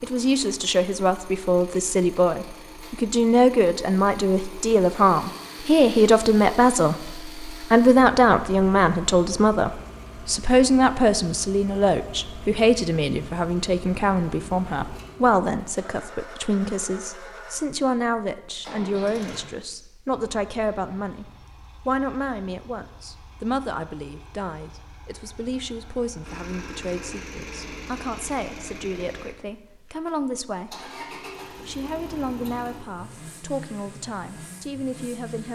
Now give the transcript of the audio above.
It was useless to show his wrath before this silly boy. He could do no good and might do a deal of harm. Here he had often met Basil, and without doubt the young man had told his mother. Supposing that person was Selina Loach, who hated Amelia for having taken Caranby from her. Well then, said Cuthbert between kisses, since you are now rich, and your own mistress, not that I care about the money, why not marry me at once? The mother, I believe, died. It was believed she was poisoned for having betrayed secrets. I can't say, said Juliet quickly. Come along this way. She hurried along the narrow path, talking all the time, but even if you have been